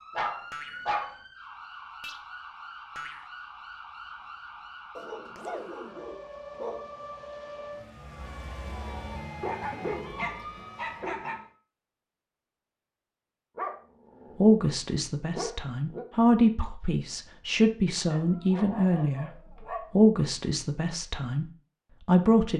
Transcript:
August is the best time. Hardy poppies should be sown even earlier. August is the best time. I brought it